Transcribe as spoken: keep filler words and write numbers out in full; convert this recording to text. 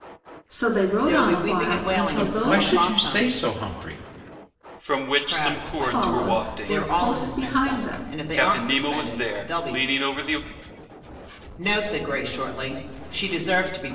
So they rode on a while until those... Why should you say so, Humphrey? From which some cords were wafting. They were close behind them. And if they Captain Nemo was there, leaning over the... No, said Grace shortly. She deserves to be